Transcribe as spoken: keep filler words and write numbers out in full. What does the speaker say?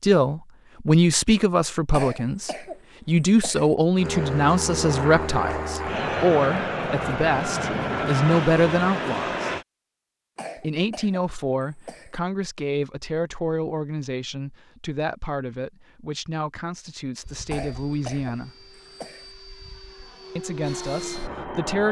Still, when you speak of us Republicans, you do so only to denounce us as reptiles, or, at the best, as no better than outlaws. In eighteen oh four, Congress gave a territorial organization to that part of it which now constitutes the state of Louisiana. It's against us. The territory